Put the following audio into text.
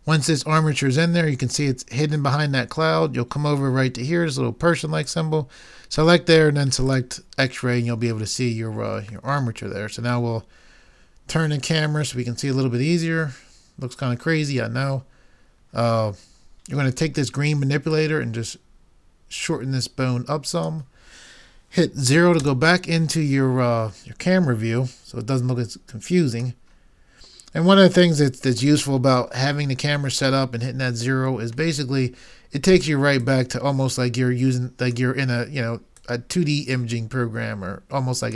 Once this armature is in there, you can see it's hidden behind that cloud. You'll come over right to here, this little person-like symbol. Select there and then select X-ray, and you'll be able to see your armature there. So now we'll turn the camera so we can see a little bit easier. Looks kind of crazy, I know. You're going to take this green manipulator and just shorten this bone up some. Hit 0 to go back into your camera view so it doesn't look as confusing. And one of the things that's useful about having the camera set up and hitting that 0 is basically it takes you right back to almost like you're in a, a 2D imaging program, or almost like